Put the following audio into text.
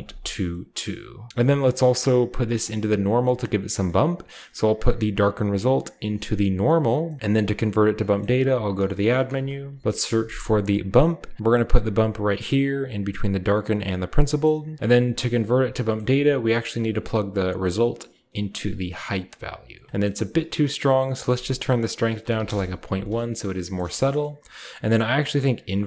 0.22. And then let's also put this into the normal to give it some bump. So I'll put the darken result into the normal, and then to convert it to bump data, I'll go to the add menu. Let's search for the bump. We're going to put the bump right here in between the darken and the principled. And then to convert it to bump data, we actually need to plug the result into the height value. And then it's a bit too strong, so let's just turn the strength down to like a 0.1 so it is more subtle. And then I actually think